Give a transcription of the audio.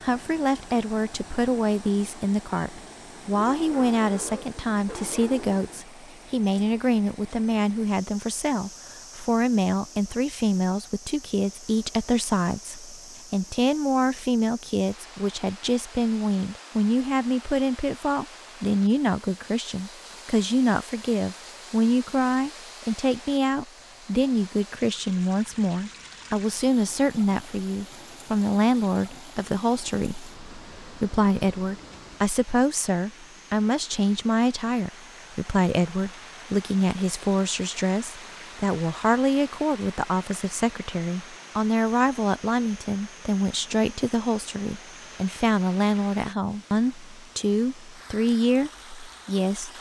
Humphrey left Edward to put away these in the cart. While he went out a second time to see the goats, he made an agreement with the man who had them for sale, for a male and 3 females with 2 kids each at their sides, and 10 more female kids which had just been weaned. When you have me put in pitfall, then you not good Christian, 'cause you not forgive. When you cry and take me out, then you good Christian once more. I will soon ascertain that for you from the landlord of the hostelry, replied Edward. I suppose, sir, I must change my attire, replied Edward, looking at his forester's dress, that will hardly accord with the office of secretary. On their arrival at Lymington, they went straight to the hostelry, and found the landlord at home. 1, 2, 3 year? Yes,